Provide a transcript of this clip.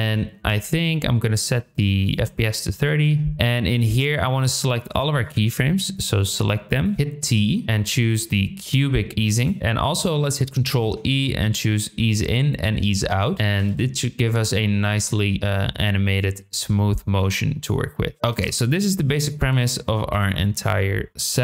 And I think I'm going to set the FPS to 30. And in here, I want to select all of our keyframes. So select them, hit T and choose the cubic easing. And also let's hit Control E and choose ease in and ease out. And it should give us a nicely animated smooth motion to work with. Okay, so this is the basic premise of our entire set.